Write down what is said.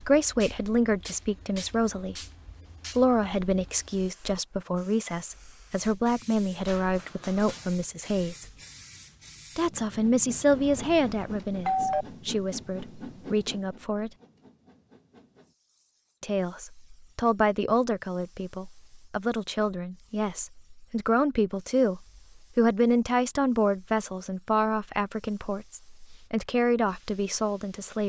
Gracewait had lingered to speak to Miss Rosalie. Flora had been excused just before recess, as her black mammy had arrived with a note from Mrs. Hayes. "Dat's off in Missy Sylvia's hair, dat ribbon is," she whispered, reaching up for it. Tales, told by the older colored people, of little children, yes, and grown people too, who had been enticed on board vessels in far-off African ports, and carried off to be sold into slavery.